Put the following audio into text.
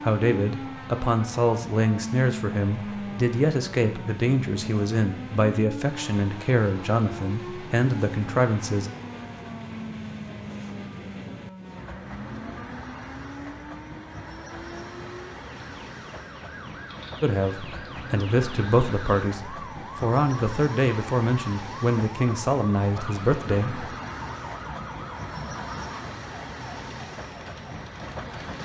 How David, upon Saul's laying snares for him, did yet escape the dangers he was in by the affection and care of Jonathan, and the contrivances could have, and this to both the parties. For on the 3rd day before mentioned, when the king solemnized his birthday,